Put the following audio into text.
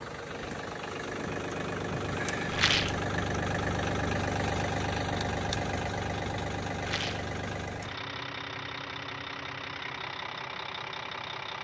(no speech)